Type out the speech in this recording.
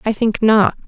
I think not.